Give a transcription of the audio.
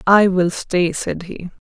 "I will stay," said he.